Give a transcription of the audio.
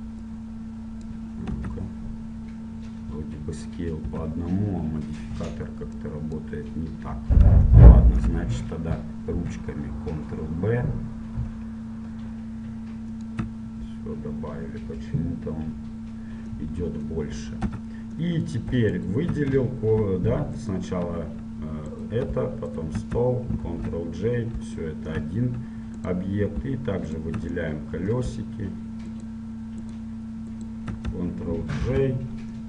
Вроде бы скейл по одному, а модификатор как-то работает не так. Ладно, значит тогда ручками Ctrl-B. Все добавили, почему-то он идет больше. И теперь выделил, да, сначала это, потом стол, Ctrl-J, все это один объект. И также выделяем колесики, Ctrl-J.